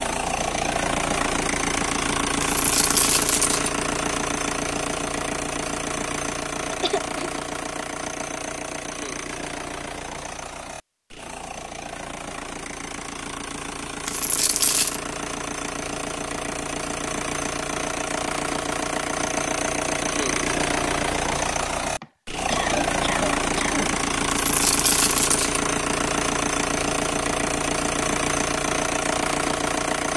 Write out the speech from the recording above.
(no speech)